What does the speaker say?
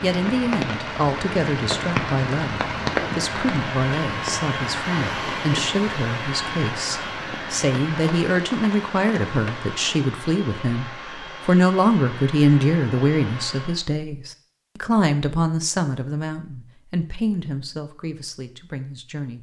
Yet in the end, altogether distraught by love, this prudent valet sought his friend, and showed her his case, saying that he urgently required of her that she would flee with him, for no longer could he endure the weariness of his days. He climbed upon the summit of the mountain, and pained himself grievously to bring his journey